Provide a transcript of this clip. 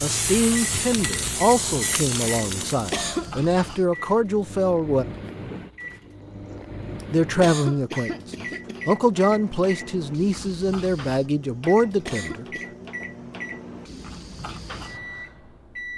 A steam tender also came alongside, and after a cordial farewell, their traveling acquaintance, Uncle John placed his nieces and their baggage aboard the tender